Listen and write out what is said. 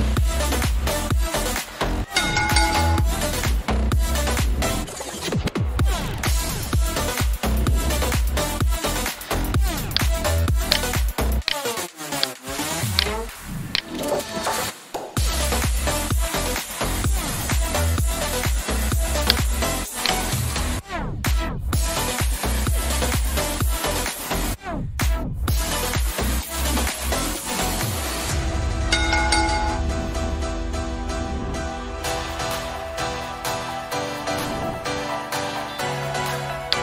(no speech)